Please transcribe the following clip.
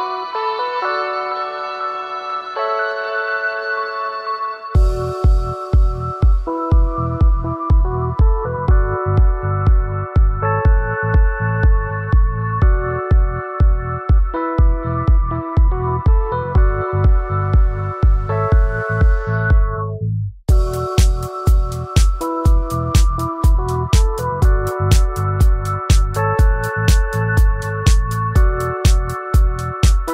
(no speech)